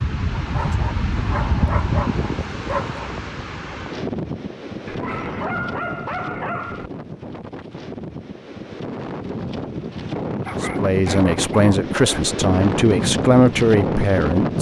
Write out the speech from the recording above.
Displays and explains at Christmas time to exclamatory parents